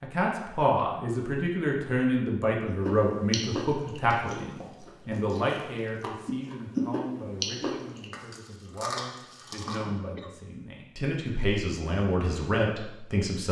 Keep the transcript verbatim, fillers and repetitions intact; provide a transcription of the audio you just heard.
A cat's paw is a particular turn in the bite of a rope made to hook the tackle in, and the light air received and calmed by the rippling on the surface of the water is known by the same name. Ten to two paces landlord has rent thinks himself